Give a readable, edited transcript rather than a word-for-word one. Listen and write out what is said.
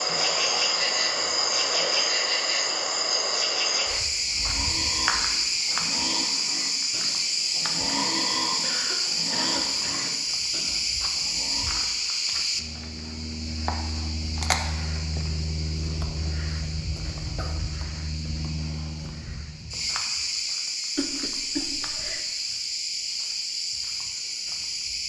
(no speech)